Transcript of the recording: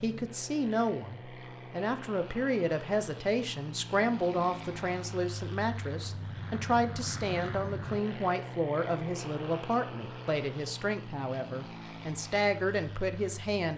He could see no one, and after a period of hesitation scrambled off the translucent mattress and tried to stand on the clean white floor of his little apartment. He calculated his strength, however, and staggered and put his hand